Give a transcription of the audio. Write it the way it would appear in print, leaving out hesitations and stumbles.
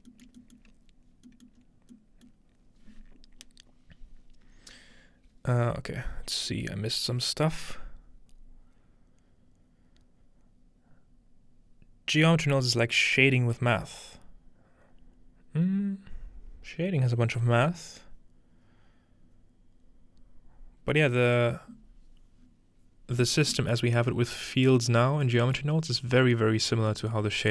Okay, let's see. I missed some stuff. Geometry nodes is like shading with math. Shading has a bunch of math. But yeah, the system as we have it with fields now in geometry nodes is very, very similar to how the shading